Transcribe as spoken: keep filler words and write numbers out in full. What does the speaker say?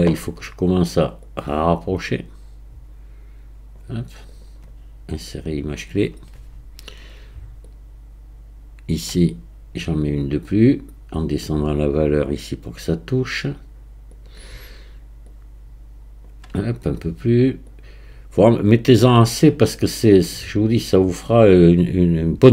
Il faut que je commence à rapprocher. Hop. Insérer image clé. Ici, j'en mets une de plus, en descendant la valeur ici pour que ça touche. Hop, un peu plus. Mettez-en assez parce que c'est, je vous dis, ça vous fera une, une, une bonne